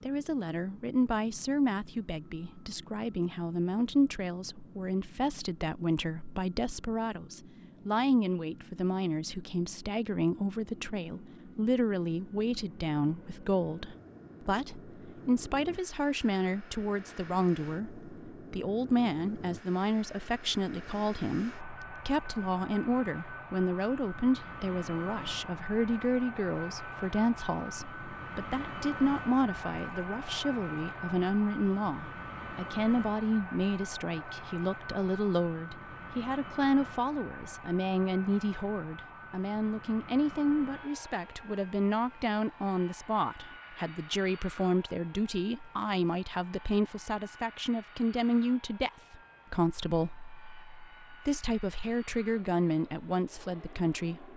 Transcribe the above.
There is a letter written by Sir Matthew Begbie describing how the mountain trails were infested that winter by desperadoes, lying in wait for the miners who came staggering over the trail, literally weighted down with gold. But, in spite of his harsh manner towards the wrongdoer, the old man, as the miners affectionately called him, kept law and order. When the road opened, there was a rush of hurdy-gurdy girls for dance halls. But that did not modify the rough chivalry of an unwritten law. A Kennebody made a strike, he looked a little lord. He had a clan of followers, amang a needy horde. A man looking anything but respect would have been knocked down on the spot. Had the jury performed their duty, I might have the painful satisfaction of condemning you to death. Constable. This type of hair-trigger gunman at once fled the country,